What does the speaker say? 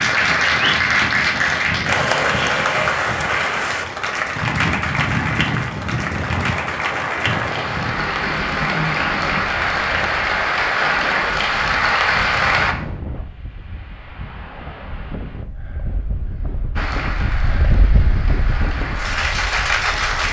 (no speech)